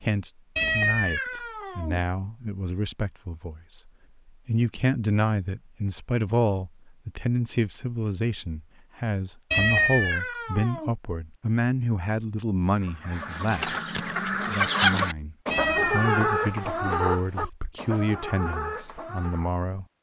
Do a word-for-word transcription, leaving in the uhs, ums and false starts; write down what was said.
can't deny it." And now it was a respectful voice. "And you can't deny that, in spite of all, the tendency of civilization has, on the whole, been upward. A man who had little money has less than mine." One of the greeted her lord with peculiar tenderness. On the morrow